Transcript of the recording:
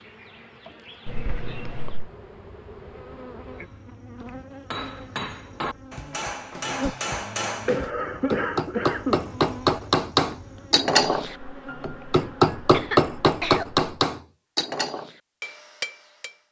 (no speech)